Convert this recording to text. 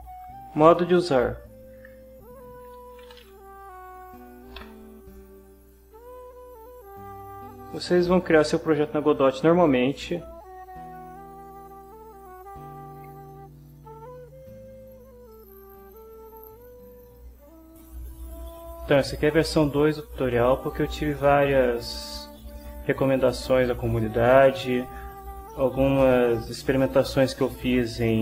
Modo de usar. Vocês vão criar seu projeto na Godot normalmente. Então, essa aqui é a versão 2 do tutorial, porque eu tive várias recomendações da comunidade, algumas experimentações que eu fiz em